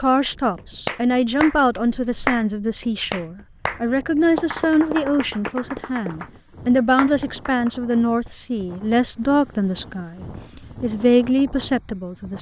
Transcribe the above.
Car stops, and I jump out onto the sands of the seashore. I recognize the sound of the ocean close at hand, and the boundless expanse of the North Sea, less dark than the sky, is vaguely perceptible to the